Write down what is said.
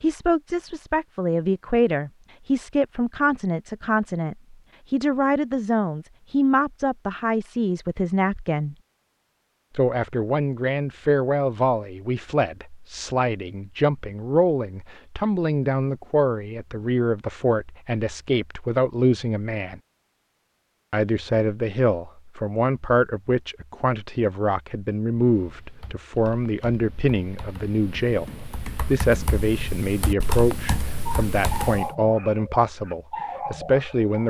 He spoke disrespectfully of the equator. He skipped from continent to continent. He derided the zones. He mopped up the high seas with his napkin. So after one grand farewell volley, we fled, sliding, jumping, rolling, tumbling down the quarry at the rear of the fort, and escaped without losing a man. Either side of the hill, from one part of which a quantity of rock had been removed to form the underpinning of the new jail. This excavation made the approach from that point all but impossible, especially when the